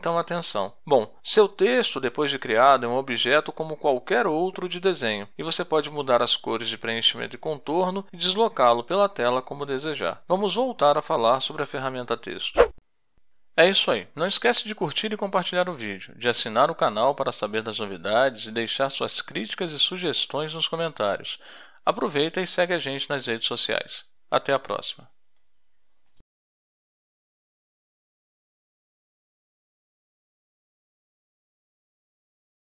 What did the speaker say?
Então, atenção! Bom, seu texto, depois de criado, é um objeto como qualquer outro de desenho, e você pode mudar as cores de preenchimento e contorno e deslocá-lo pela tela como desejar. Vamos voltar a falar sobre a ferramenta Texto. É isso aí. Não esquece de curtir e compartilhar o vídeo, de assinar o canal para saber das novidades e deixar suas críticas e sugestões nos comentários. Aproveita e segue a gente nas redes sociais. Até a próxima!